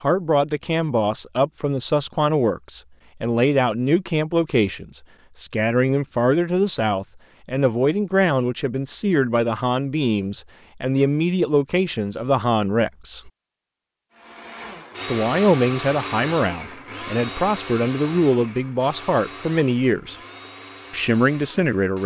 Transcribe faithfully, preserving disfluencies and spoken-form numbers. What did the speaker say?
Hart brought the CAM boss up from the Susquehanna Works and laid out new camp locations, scattering them farther to the south and avoiding ground which had been seared by the Han beams and the immediate locations of the Han wrecks. The Wyomings had a high morale and had prospered under the rule of Big Boss Hart for many years. Shimmering disintegrator